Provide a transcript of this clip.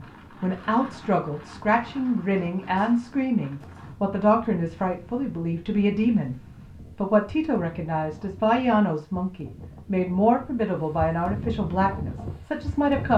when out struggled, scratching, grinning, and screaming, what the doctor in his fright fully believed to be a demon, but what Tito recognized as Vaiano's monkey, made more formidable by an artificial blackness, such as might have come